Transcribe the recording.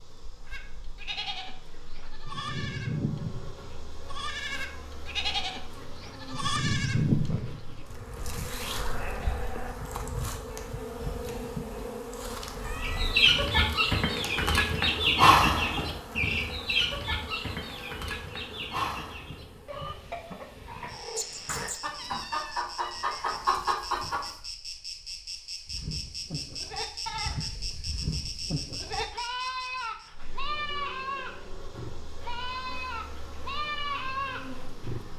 (no speech)